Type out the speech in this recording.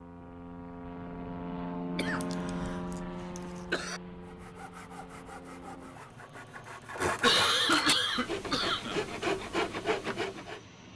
(no speech)